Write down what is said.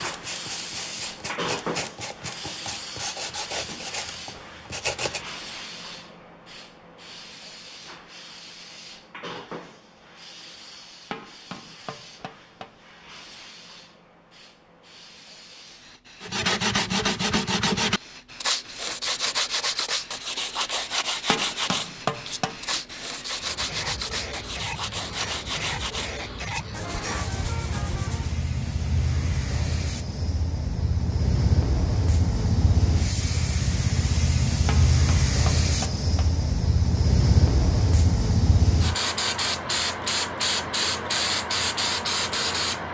(no speech)